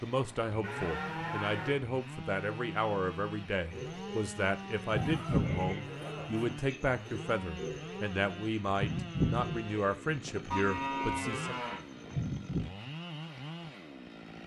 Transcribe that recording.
The most I hoped for, and I did hope for that every hour of every day, was that if I did come home, you would take back your feather, and that we might not renew our friendship here, but see some...